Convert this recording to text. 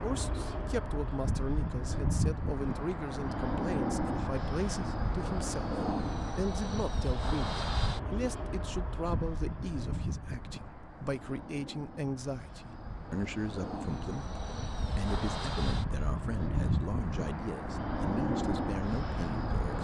Horst kept what Master Nichols had said of intriguers and complaints in high places to himself, and did not tell Gwynplaine, lest it should trouble the ease of his acting by creating anxiety. Furnishers up from Plymouth, and it is evident that our friend has large ideas and means to spare no pains or